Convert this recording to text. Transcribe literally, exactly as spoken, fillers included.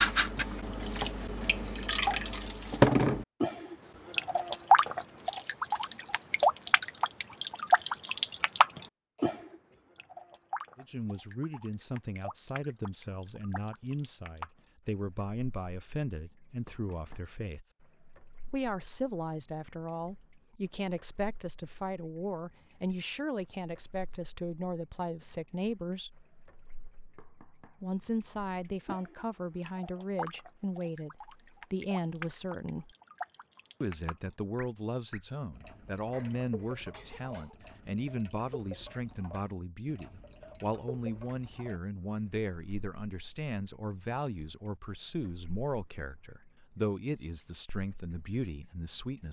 Religion was rooted in something outside of themselves and not inside. They were by and by offended and threw off their faith. We are civilized, after all. You can't expect us to fight a war, and you surely can't expect us to ignore the plight of sick neighbors. Once inside, they found cover behind a ridge and waited. The end was certain. Is it that the world loves its own, that all men worship talent and even bodily strength and bodily beauty, while only one here and one there either understands or values or pursues moral character, though it is the strength and the beauty and the sweetness